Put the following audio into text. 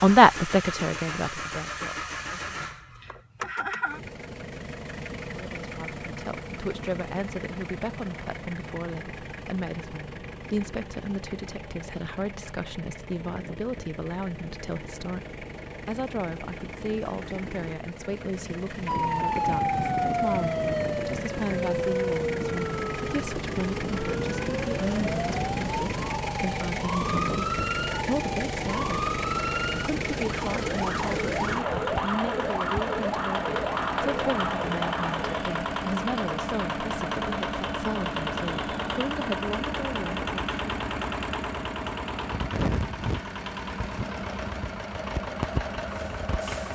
On that, the secretary gave it up as a bad job. To which Drebber answered that he would be back on the platform before 11, and made his way. The inspector and the two detectives had a hurried discussion as to the advisability of allowing him to tell his story. As I drove, I could see old John Ferrier and sweet Lucy looking at me out of the darkness and smiling at me, just as plain as I see you all in this room. If he has such plenty comfort, just think he only knows what he gets, confided in him tenderly. You're the best either. I couldn't give you a try when I told you to leave me, but you never be a real friend to work with. So clever had the man whom I took in, and his manner was so impressive that we had kept silent and observed. Kalinga had long ago learned to